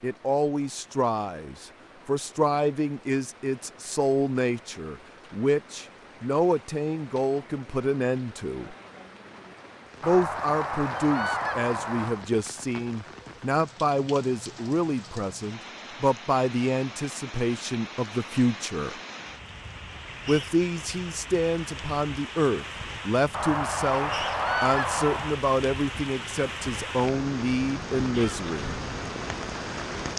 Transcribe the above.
It always strives, for striving is its sole nature, which no attained goal can put an end to. Both are produced, as we have just seen, not by what is really present, but by the anticipation of the future. With these he stands upon the earth, left to himself, uncertain about everything except his own need and misery.